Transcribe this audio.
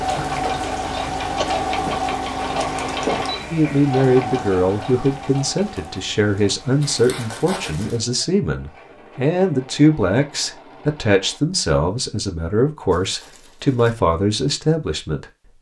He married the girl who had consented to share his uncertain fortune as a seaman, and the two blacks attached themselves, as a matter of course, to my father's establishment.